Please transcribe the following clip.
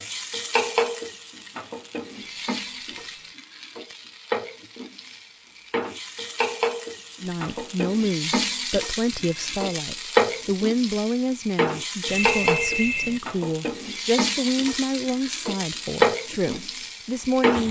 Night, no moon, but plenty of starlight. The wind blowing as now, gentle and sweet and cool, just the wind my lungs sighed for. True, this morning